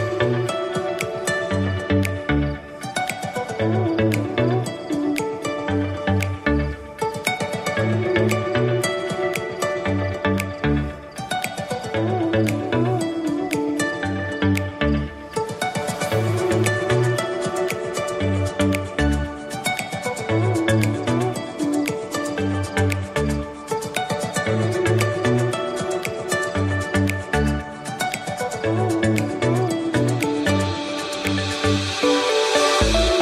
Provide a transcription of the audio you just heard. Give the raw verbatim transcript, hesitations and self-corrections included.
(no speech)